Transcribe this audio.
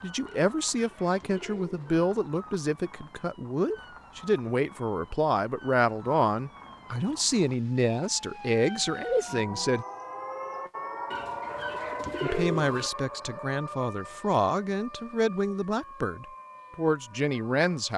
Did you ever see a flycatcher with a bill that looked as if it could cut wood? She didn't wait for a reply, but rattled on. I don't see any nest or eggs or anything, said. Pay my respects to Grandfather Frog and to Redwing the Blackbird. Towards Jenny Wren's house.